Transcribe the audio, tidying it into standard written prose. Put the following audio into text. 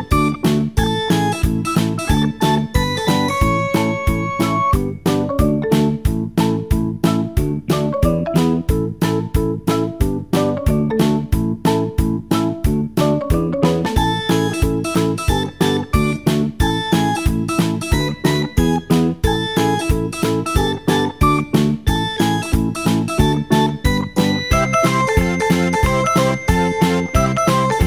(no speech)